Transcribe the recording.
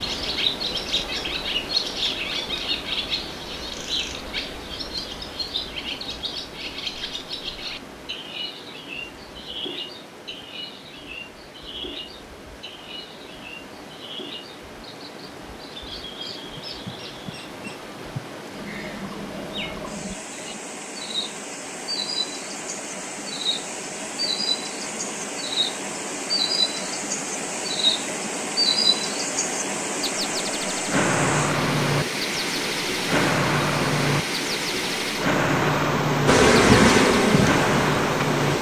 (no speech)